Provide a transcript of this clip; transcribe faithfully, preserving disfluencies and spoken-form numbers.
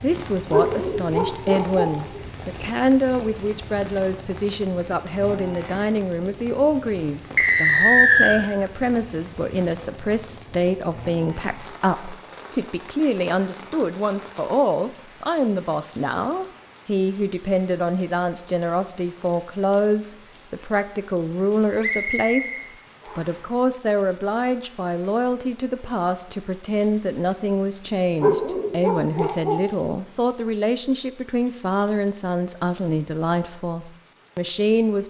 This was what astonished Edwin, the candour with which Bradlaugh's position was upheld in the dining room of the Orgreaves. The whole Clayhanger premises were in a suppressed state of being packed up. It'd be clearly understood once for all, I'm the boss now. He who depended on his aunt's generosity for clothes, the practical ruler of the place. But of course they were obliged by loyalty to the past to pretend that nothing was changed. Edwin, who said little, thought the relationship between father and sons utterly delightful. The machine was